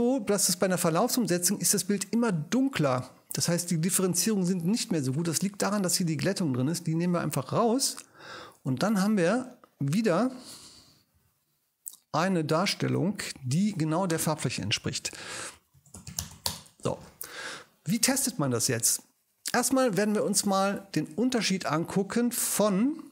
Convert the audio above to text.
so, dass es bei einer Verlaufsumsetzung ist das Bild immer dunkler. Das heißt, die Differenzierungen sind nicht mehr so gut. Das liegt daran, dass hier die Glättung drin ist. Die nehmen wir einfach raus. Und dann haben wir wieder eine Darstellung, die genau der Farbfläche entspricht. So, wie testet man das jetzt? Erstmal werden wir uns mal den Unterschied angucken von